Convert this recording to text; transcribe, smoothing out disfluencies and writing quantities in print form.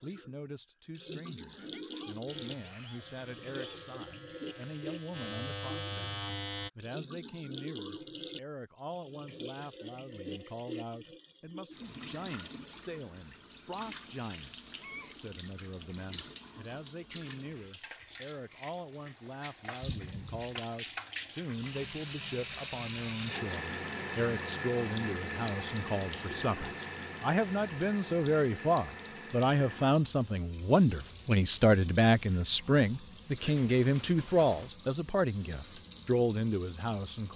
Leif noticed two strangers, an old man who sat at Eric's side, and a young woman on the crossbed. But as they came nearer, Eric all at once laughed loudly and called out, "It must be giants sailing, frost giants," said another of the men. But as they came nearer, Eric all at once laughed loudly and called out. Soon they pulled the ship up on their own shore. Eric strolled into his house and called for supper. "I have not been so very far, but I have found something wonderful." When he started back in the spring, the king gave him 2 thralls as a parting gift. Strolled into his house and